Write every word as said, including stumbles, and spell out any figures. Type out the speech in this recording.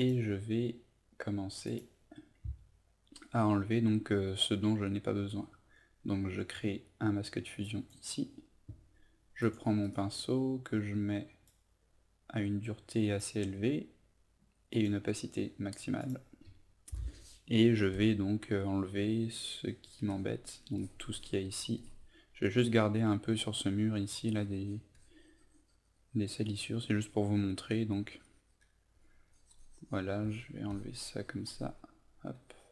Et je vais commencer à enlever donc euh, ce dont je n'ai pas besoin. Donc je crée un masque de fusion ici. Je prends mon pinceau que je mets à une dureté assez élevée et une opacité maximale. Et je vais donc enlever ce qui m'embête, donc tout ce qu'il y a ici. Je vais juste garder un peu sur ce mur ici là des, des salissures, c'est juste pour vous montrer. Donc voilà, je vais enlever ça comme ça. Hop,